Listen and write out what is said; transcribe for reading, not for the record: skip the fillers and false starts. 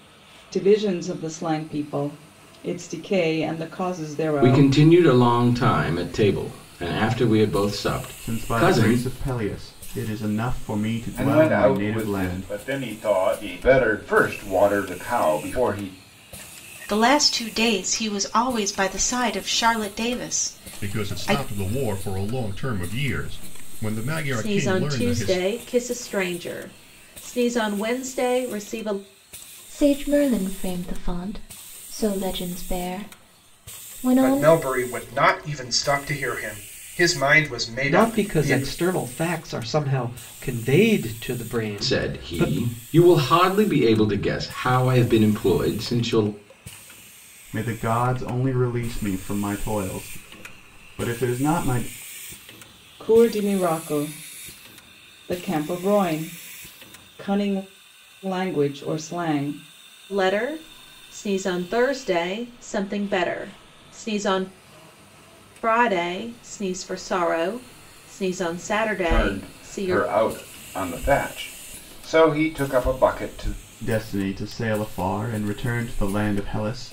Divisions of the slang people, its decay, and the causes thereof. We continued a long time at table, and after we had both supped, since by the grace of Peleus, it is enough for me to dwell in my native land. But then he thought he better first water the cow before he... The last 2 days he was always by the side of Charlotte Davis. Because it stopped the war for a long term of years. When the Magyar king learned that Tuesday, kiss a stranger. Sneeze on Wednesday, receive a... Sage Merlin framed the font, so legends bear. But Melbury would not even stop to hear him. His mind was made up. Not because external facts are somehow conveyed to the brain, said he. You will hardly be able to guess how I have been employed since you'll... May the gods only release me from my toils. But if it is not my... Cour de Miracle, the Camp of Roin, cunning language or slang. Letter, sneeze on Thursday, something better. Sneeze on Friday, sneeze for sorrow. Sneeze on Saturday, see her out on the thatch. So he took up a bucket to... Destiny to sail afar and return to the land of Hellas.